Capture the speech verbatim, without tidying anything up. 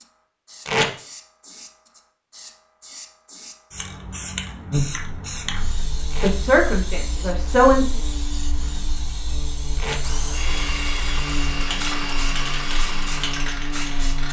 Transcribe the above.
The circumstances are so insane.